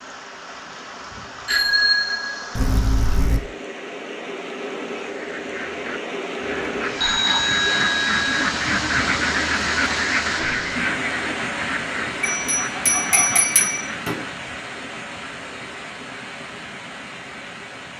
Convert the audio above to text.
(no speech)